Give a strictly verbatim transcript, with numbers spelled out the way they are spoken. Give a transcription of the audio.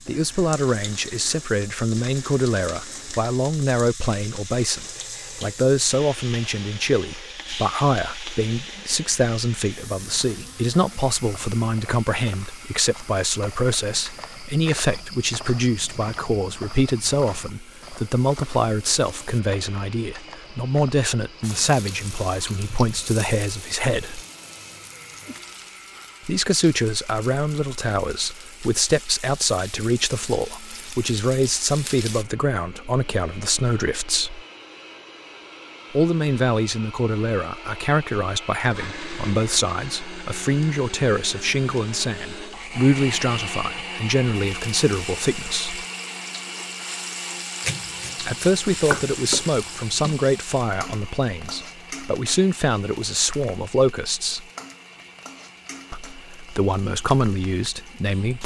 The Uspallata Range is separated from the main Cordillera by a long narrow plain or basin, like those so often mentioned in Chile, but higher, being six thousand feet above the sea. It is not possible for the mind to comprehend, except by a slow process, any effect which is produced by a cause repeated so often that the multiplier itself conveys an idea, not more definite than the savage implies when he points to the hairs of his head. These casuchas are round little towers, with steps outside to reach the floor, which is raised some feet above the ground on account of the snowdrifts. All the main valleys in the Cordillera are characterized by having, on both sides, a fringe or terrace of shingle and sand, rudely stratified and generally of considerable thickness. At first we thought that it was smoke from some great fire on the plains, but we soon found that it was a swarm of locusts. The one most commonly used, namely